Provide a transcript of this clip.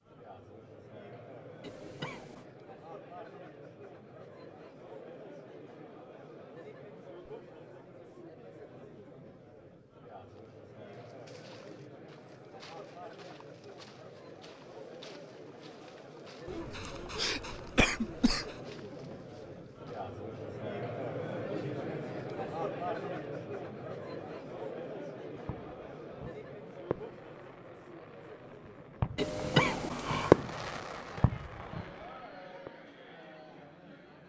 (no speech)